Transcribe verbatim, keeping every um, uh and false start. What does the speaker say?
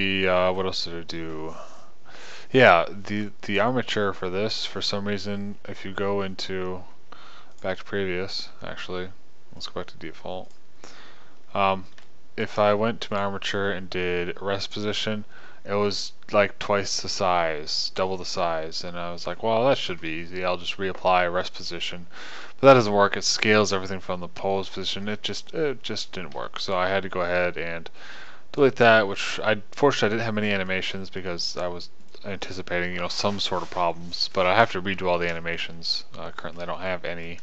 The, uh, what else did it do? Yeah, the the armature for this, for some reason, if you go into back to previous, actually, let's go back to default. Um, if I went to my armature and did rest position, it was like twice the size, double the size, and I was like, well, that should be easy. I'll just reapply rest position, but that doesn't work. It scales everything from the pose position. It just it just didn't work. So I had to go ahead and delete that, which I fortunately I didn't have many animations because I was anticipating, you know, some sort of problems, but I have to redo all the animations. Uh, currently I don't have any.